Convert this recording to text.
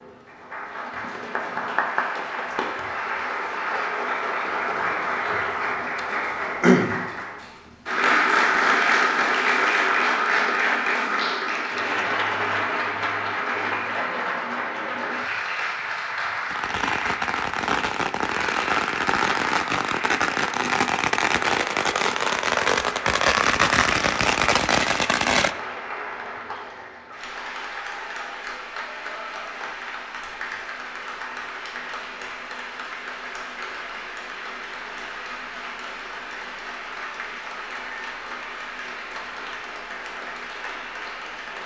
(no speech)